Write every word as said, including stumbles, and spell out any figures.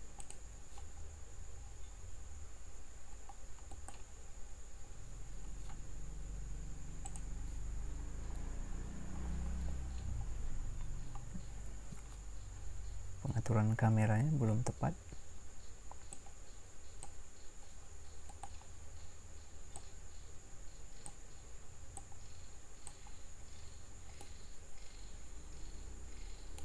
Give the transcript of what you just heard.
Pengaturan kameranya belum tepat.